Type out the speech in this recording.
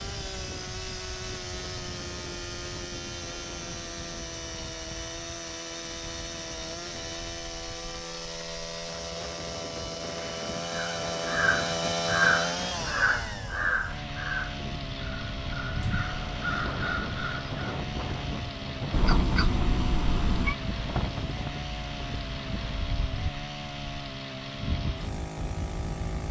(no speech)